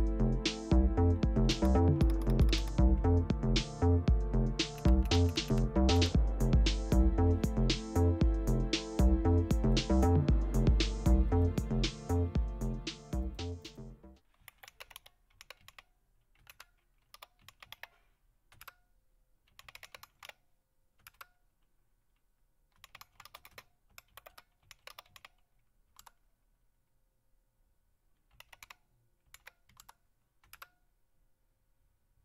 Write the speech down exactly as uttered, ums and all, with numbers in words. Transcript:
(no speech)